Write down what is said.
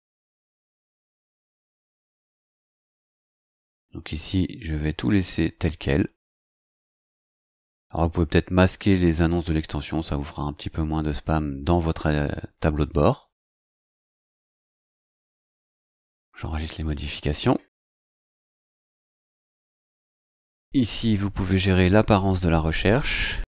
Donc ici, je vais tout laisser tel quel. Alors vous pouvez peut-être masquer les annonces de l'extension, ça vous fera un petit peu moins de spam dans votre tableau de bord. J'enregistre les modifications. Ici, vous pouvez gérer l'apparence de la recherche.